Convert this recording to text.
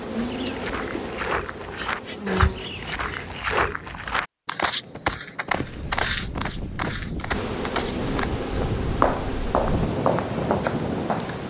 (no speech)